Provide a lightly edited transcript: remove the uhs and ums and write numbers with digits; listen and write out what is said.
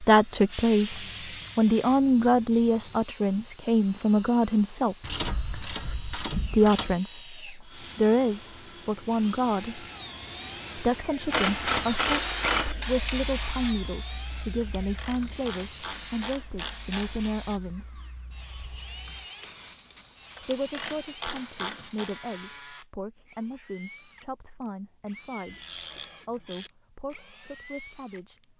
That took place when the ungodliest utterance came from a god himself. The utterance, "There is but one God." Ducks and chickens are stuffed with little pine needles to give them a fine flavor and roasted in open-air ovens. There was a sort of pantry made of eggs, pork, and mushrooms chopped fine and fried. Also pork cooked with cabbage,